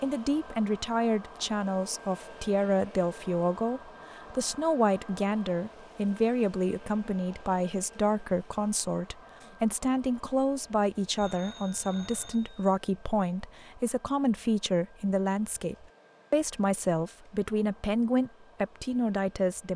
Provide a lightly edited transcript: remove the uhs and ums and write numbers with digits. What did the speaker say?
In the deep and retired channels of Tierra del Fuego, the snow-white gander, invariably accompanied by his darker consort, and standing close by each other on some distant rocky point, is a common feature in the landscape. I placed myself between a penguin, Peptinoditis